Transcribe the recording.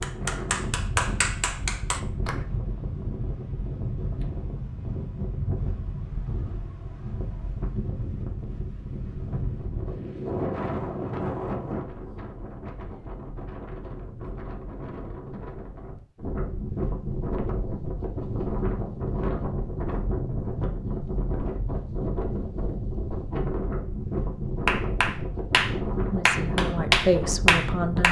Face when upon done.